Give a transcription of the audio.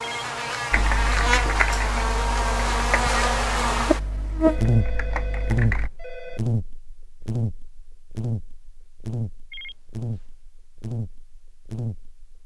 (no speech)